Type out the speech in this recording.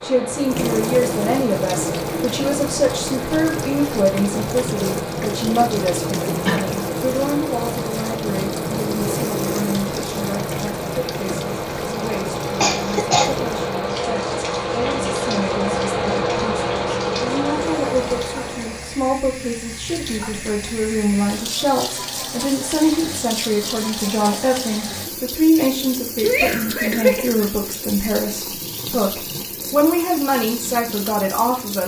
She had seen fewer years than any of us, but she was of such superb evehood and simplicity that she muddled us from the beginning. The door in the walls of the library, under the single room in which she liked to have bookcases, was raised for the circulation of texts, always assumed against his private principles. And no matter what her books were turned, small bookcases should be preferred to a room lined with shelves. And in the 17th century, according to John Evering, the 3 nations of Great Britain contained fewer books than Paris. Book. When we had money, Cypher got it off of us.